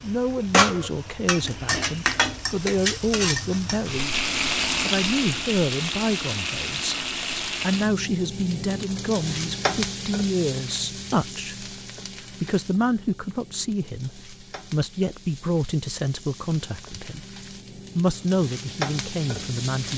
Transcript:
No one knows or cares about them, for they are all of them buried. But I knew her in bygone days, and now she has been dead and gone these 50 years. Much, because the man who could not see him must yet be brought into sensible contact with him, must know that the healing came from the man who